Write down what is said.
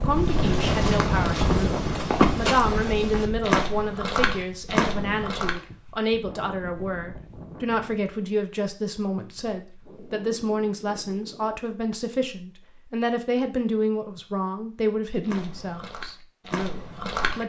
Comte de Guiche had no power to move. Madame remained in the middle of one of the figures and of an attitude, unable to utter a word. "Do not forget what you have just this moment said, that this morning's lessons ought to have been sufficient, and that if they had been doing what was wrong, they would have hidden themselves." "Move."